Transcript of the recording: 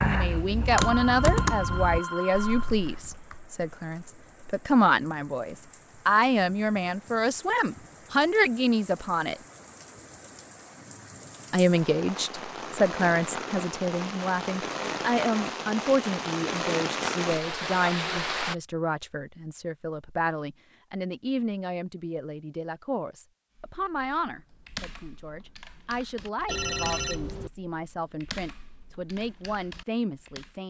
"You may wink at one another as wisely as you please," said Clarence. "But come on, my boys. I am your man for a swim. 100 guineas upon it." "I am engaged," said Clarence, hesitating and laughing. "I am unfortunately engaged to-day to dine with Mr. Rochfort and Sir Philip Baddely, and in the evening I am to be at Lady Delacour's." "Upon my honour," said St. George, "I should like, of all things, to see myself in print. 'Twould make one famously famous."